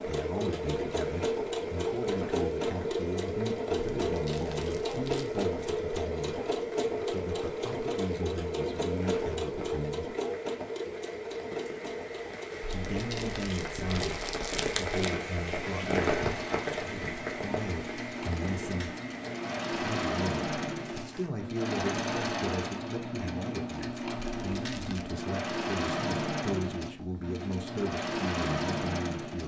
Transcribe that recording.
I've always been together. According to the calculations, I could have been married only for a couple of years. So that the thought of losing her was really terrible to me. He began getting excited. The whole thing got nervous. He was quiet and listened. Not really. Still, I feel that it is best that I should let you have all the facts and leave you to select for yourself those which will be of most service to you in helping you with your